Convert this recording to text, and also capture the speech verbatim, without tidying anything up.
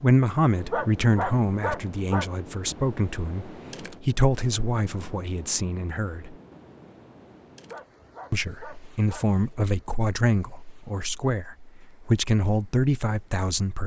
When Muhammad returned home after the angel had first spoken to him, he told his wife of what he had seen and heard. In the form of a quadrangle, or square, which can hold thirty-five thousand persons.